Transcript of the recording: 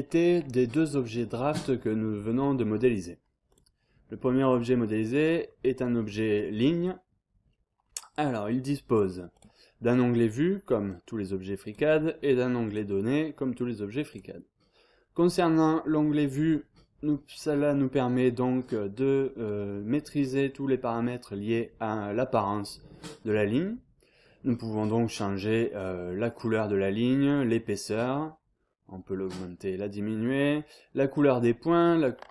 des deux objets draft que nous venons de modéliser. Le premier objet modélisé est un objet ligne. Alors, il dispose d'un onglet vue, comme tous les objets FreeCAD, et d'un onglet données, comme tous les objets FreeCAD. Concernant l'onglet vue, cela nous permet donc de maîtriser tous les paramètres liés à l'apparence de la ligne. Nous pouvons donc changer la couleur de la ligne, l'épaisseur, on peut l'augmenter, la diminuer, la couleur des points, la